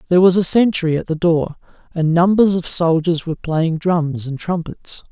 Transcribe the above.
There was a sentry at the door, and numbers of soldiers were playing drums and trumpets.